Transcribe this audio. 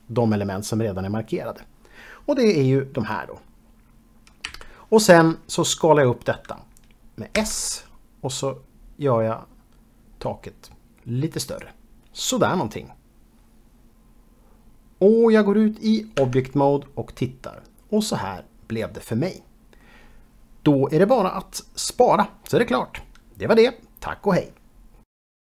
de element som redan är markerade. Och det är ju de här då. Och sen så skalar jag upp detta med S och så gör jag taket lite större. Sådär någonting. Och jag går ut i Object Mode och tittar. Och så här blev det för mig. Då är det bara att spara så är det klart. Det var det. Tack och hej!